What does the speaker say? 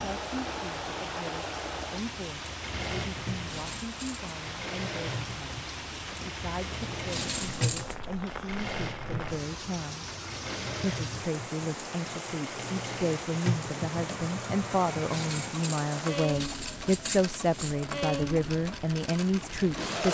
Welcome to the British Import, between Washington and Bordentown. Besides the port in British and Hickory Creek for the very town. Mrs. Tracy looked anxiously each day for news of the husband and father only a few miles away, yet so separated by the river and the enemy's troops that